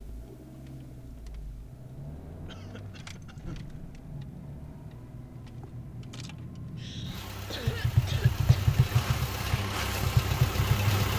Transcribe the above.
(no speech)